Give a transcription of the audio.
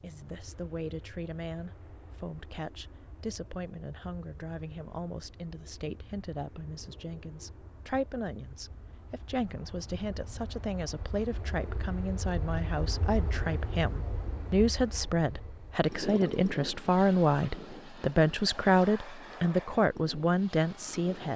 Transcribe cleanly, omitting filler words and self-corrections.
"Is this the way to treat a man?" foamed Ketch, disappointment and hunger driving him almost into the state hinted at by Mrs. Jenkins. "Tripe and onions! If Jenkins was to hint at such a thing as a plate of tripe coming inside my house, I'd tripe him!" News had spread, had excited interest far and wide. The bench was crowded, and the court was one dense sea of heads.